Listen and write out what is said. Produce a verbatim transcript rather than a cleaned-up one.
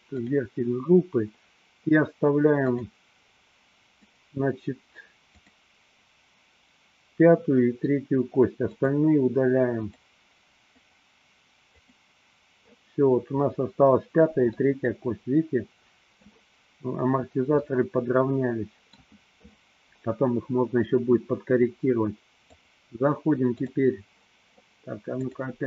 сверхи группы и оставляем, значит, пятую и третью кость, остальные удаляем. Все, вот у нас осталась пятая и третья кость, видите, амортизаторы подровнялись, потом их можно еще будет подкорректировать. Заходим теперь, так, а ну-ка опять